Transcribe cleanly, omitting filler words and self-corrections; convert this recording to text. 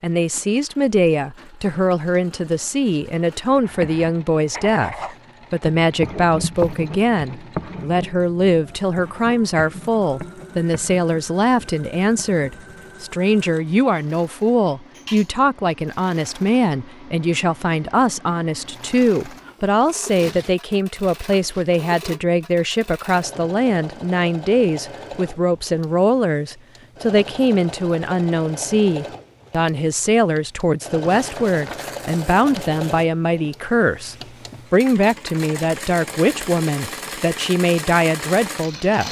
and they seized Medea to hurl her into the sea and atone for the young boy's death. But the magic bough spoke again. "Let her live till her crimes are full." Then the sailors laughed and answered, "Stranger, you are no fool. You talk like an honest man, and you shall find us honest too." But I'll say that they came to a place where they had to drag their ship across the land 9 days with ropes and rollers, till they came into an unknown sea. On his sailors towards the westward, and bound them by a mighty curse. "Bring back to me that dark witch woman, that she may die a dreadful death."